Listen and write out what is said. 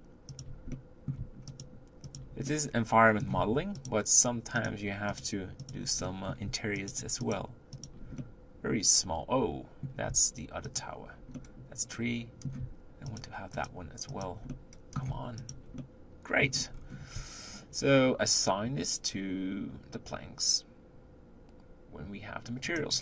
It is environment modeling, but sometimes you have to do some interiors as well. Very small. Oh, that's the other tower. That's 3. I want to have that one as well. Come on. Great. So assign this to the planks when we have the materials